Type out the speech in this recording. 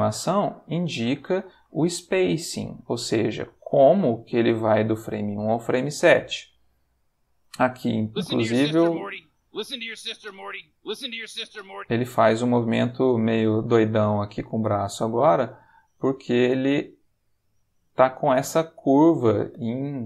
animação indica o spacing, ou seja, como que ele vai do frame 1 ao frame 7. Aqui, inclusive, ele faz um movimento meio doidão aqui com o braço agora, porque ele está com essa curva em